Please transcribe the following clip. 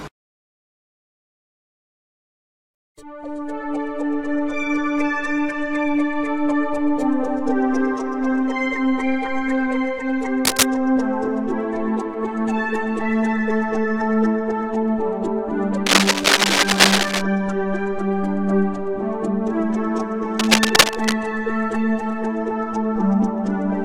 (no speech)